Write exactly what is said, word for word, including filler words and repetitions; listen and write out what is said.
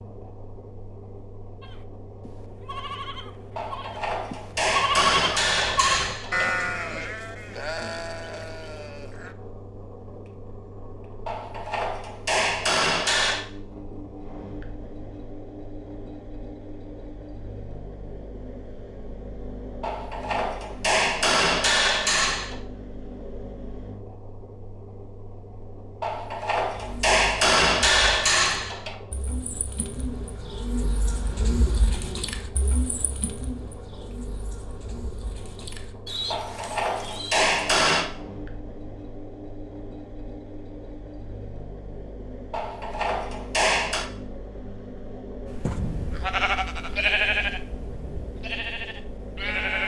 (no speech)